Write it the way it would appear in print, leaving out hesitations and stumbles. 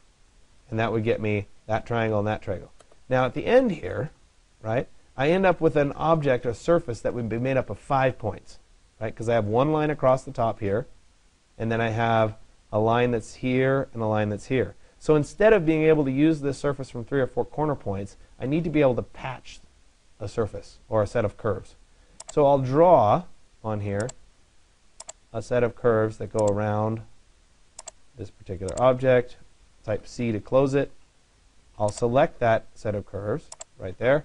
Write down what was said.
And that would get me that triangle and that triangle. Now at the end here, right, I end up with an object, a surface that would be made up of 5 points, right? Because I have one line across the top here, and then I have a line that's here and a line that's here. So instead of being able to use this surface from 3 or 4 corner points, I need to be able to patch a surface or a set of curves. So I'll draw on here a set of curves that go around this particular object, type C to close it. I'll select that set of curves right there.